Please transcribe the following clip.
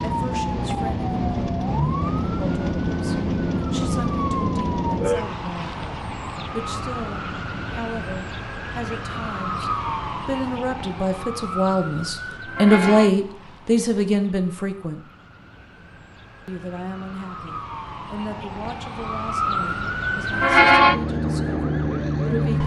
At first she was frantic and melancholy, like her cultural. She sunk into a deep and sad melancholy, which still, however, has at times been interrupted by fits of wildness, and of late these have again been frequent. That I am unhappy, and that the watch of the last night has not assisted me to discover